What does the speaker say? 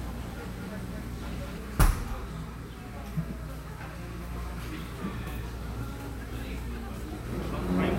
(no speech)